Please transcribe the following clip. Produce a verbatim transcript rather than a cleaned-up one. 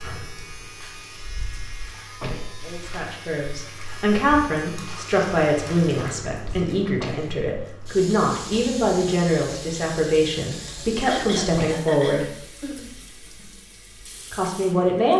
Old Scotch firs, and Catherine, struck by its blooming aspect and eager to enter it, could not, even by the General's disapprobation, be kept from stepping forward. Cost me what it may,